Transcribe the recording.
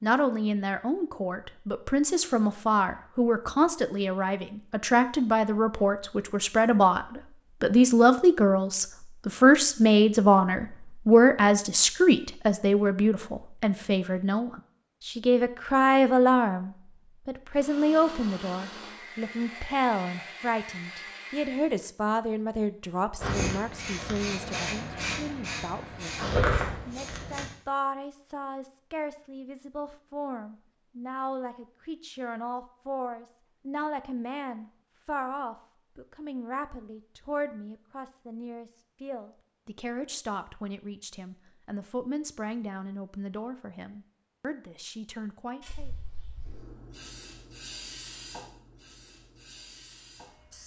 not only in their own court, but princes from afar, who were constantly arriving, attracted by the reports which were spread abroad. But these lovely girls, the first maids of honor, were as discreet as they were beautiful, and favored no one. She gave a cry of alarm, but presently opened the door, looking pale and frightened. He had heard his father and mother drop some remarks concerning Mr. Evans, turning doubtfully. Next I thought I saw a scarcely visible form, now like a creature on all fours, now like a man, far off, but coming rapidly toward me across the nearest field. The carriage stopped when it reached him, and the footman sprang down and opened the door for him. When she heard this, she turned quite pale.